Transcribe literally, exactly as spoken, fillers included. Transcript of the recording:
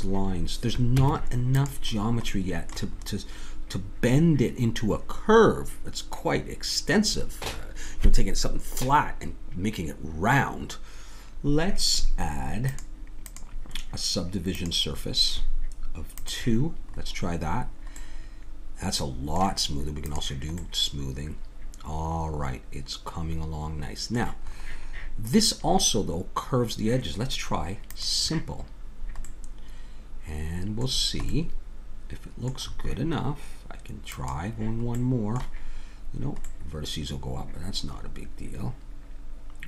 splines. There's not enough geometry yet to, to, to bend it into a curve that's quite extensive. Uh, you know, taking something flat and making it round. Let's add a subdivision surface of two. Let's try that. That's a lot smoother. We can also do smoothing. All right, it's coming along nice. Now, this also, though, curves the edges. Let's try simple. And we'll see if it looks good enough. I can try going one more. You know, vertices will go up, but that's not a big deal.